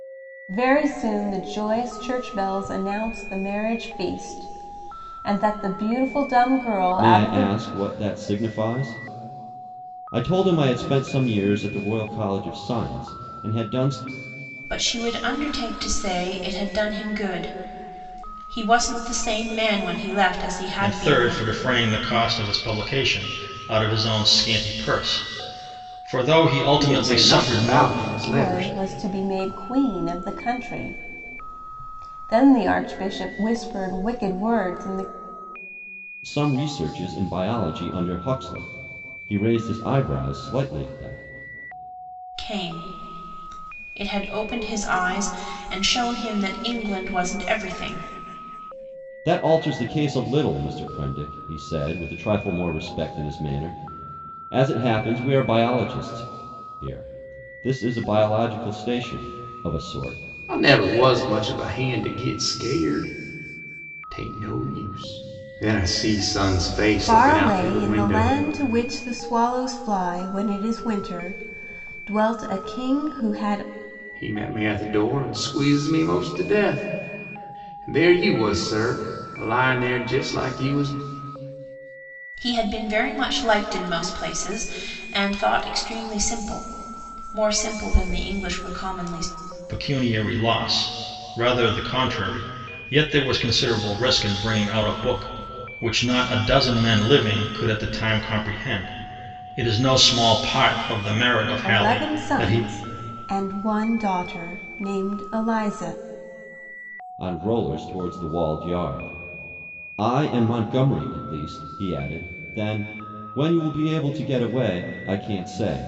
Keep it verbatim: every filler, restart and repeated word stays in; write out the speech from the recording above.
Very soon the joyous church bells announced the marriage feast, and that the beautiful dumb girl... May I ask what that signifies? I told him I had spent some years at the Royal College of Science, and had done... But she would undertake to say it had done him good. He wasn't the same man when he left as he had been. And third, for defraying the cost of its publication out of his own scanty purse. For though he ultimately suffered more, Mary was to be made queen of the country. Then the Archbishop whispered wicked words in the... Some researches in biology under Huxley. He raised his eyebrows slightly at that. Came. It had opened his eyes and shown him that England wasn't everything. That alters the case a little, Mister Prendick, he said, with a trifle more respect in his manner. As it happens, we are biologists here. This is a biological station, of a sort. I never was much of a hand to get scared. Tain't no use. Then I see Son's face looking out through the window. Far away in the land to which the swallows fly when it is winter, dwelt a king who had... He met me at the door and squeezed me most to death. And there you was, sir, lying there just like you was... He had been very much liked in most places, and thought extremely simple. More simple than the English were commonly... Pecuniary loss. Rather the contrary. Yet there was considerable risk in bringing out a book, which not a dozen men living could at the time comprehend. It is no small part of the merit of Halley Eleven sons that he... and one daughter named Eliza. On rollers towards the walled yard. I and Montgomery, at least, he added. Then, when you will be able to get away, I can't say.